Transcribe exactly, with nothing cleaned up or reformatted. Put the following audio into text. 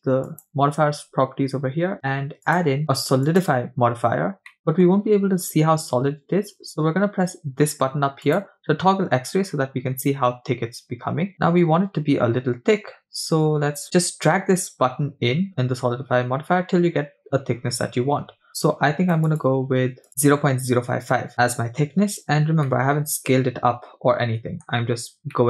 the modifiers properties over here and add in a solidify modifier, but we won't be able to see how solid it is. So we're going to press this button up here to toggle X-ray so that we can see how thick it's becoming. Now we want it to be a little thick. So let's just drag this button in in the solidify modifier till you get a thickness that you want. So I think I'm going to go with zero point zero five five as my thickness. And remember, I haven't scaled it up or anything. I'm just going